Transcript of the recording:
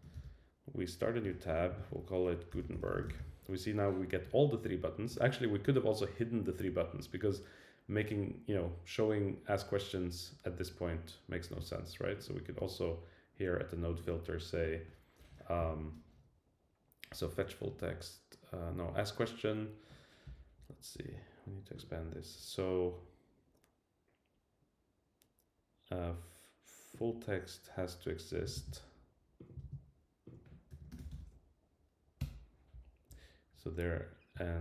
We start a new tab, we'll call it Gutenberg. We see now we get all the 3 buttons. Actually, we could have also hidden the 3 buttons because making, showing ask questions at this point makes no sense, right? So we could also here at the node filter say, so fetch full text, no, ask question. Let's see, we need to expand this. So full text has to exist. So there, and